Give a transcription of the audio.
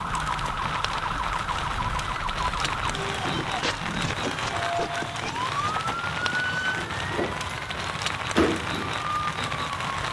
(no speech)